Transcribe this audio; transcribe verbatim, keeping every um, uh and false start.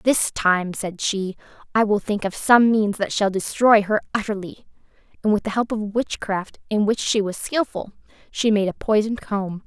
"This time," said she, "I will think of some means that shall destroy her utterly." And with the help of witchcraft, in which she was skillful, she made a poisoned comb,